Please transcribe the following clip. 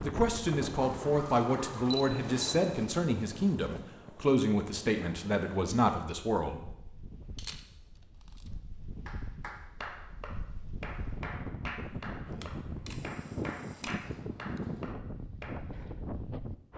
The question is called forth by what the Lord had just said concerning his kingdom, closing with the statement that it was not of this world.